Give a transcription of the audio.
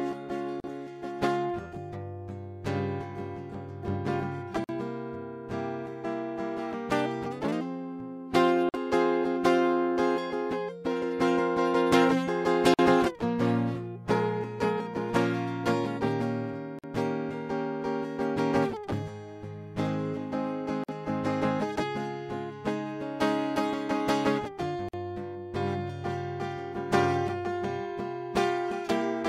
(no speech)